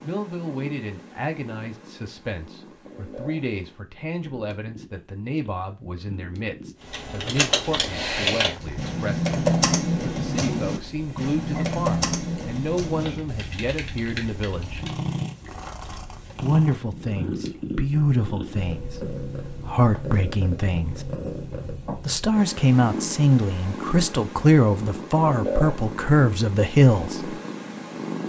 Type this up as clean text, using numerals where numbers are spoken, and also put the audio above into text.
Millville waited in agonized suspense for 3 days for tangible evidence that the nabob was in their midst, as Ned Portman poetically expressed it. But the city folk seemed glued to the farm, and no one of them had yet appeared in the village. Wonderful things, beautiful things, heartbreaking things. The stars came out singly and crystal clear over the far purple curves of the hills.